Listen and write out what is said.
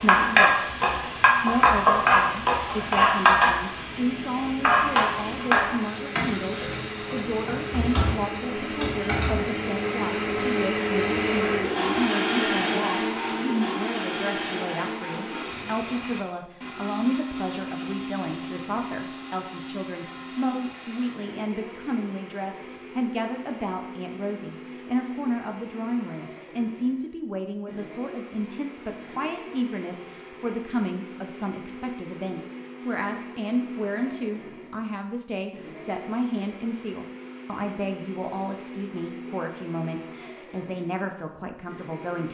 Not yet. Moreover, he said Henderson, we solemnly swear all this cannot be handled, the daughter and lawful proprietor of the said wife, to wit, Mrs. Henderson, Elsie Travilla, allow me the pleasure of refilling your saucer. Elsie's children, most sweetly and becomingly dressed, had gathered about Aunt Rosie in a corner of the drawing room, and seemed to be waiting with a sort of intense but quiet eagerness for the coming of some expected event. Whereas and whereunto I have this day set my hand and seal. I beg you will all excuse me for a few moments, as they never feel quite comfortable going